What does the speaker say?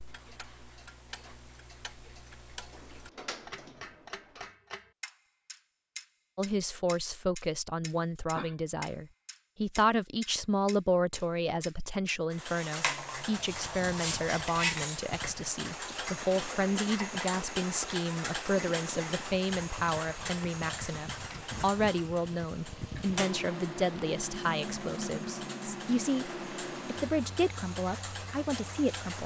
All his force focused on one throbbing desire. He thought of each small laboratory as a potential inferno, each experimenter a bondman to ecstasy, the whole frenzied, gasping scheme a furtherance of the fame and power of Henry Maxineff, already world-known, inventor of the deadliest high explosives. You see, if the bridge did crumple up, I want to see it crumple.